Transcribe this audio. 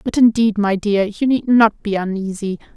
But indeed, my dear, you need not be uneasy.